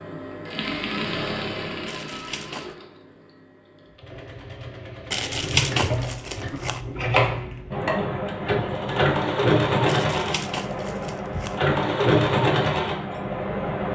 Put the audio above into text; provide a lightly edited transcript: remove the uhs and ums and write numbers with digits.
(no speech)